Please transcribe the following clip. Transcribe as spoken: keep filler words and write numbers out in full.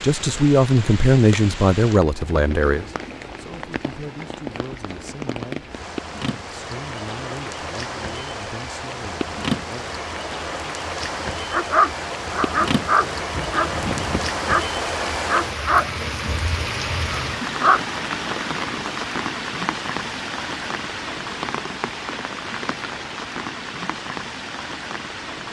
just as we often compare nations by their relative land areas. So if we compare these two worlds in the same way,